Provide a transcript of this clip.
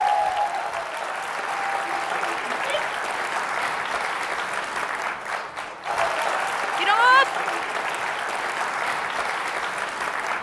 (no speech)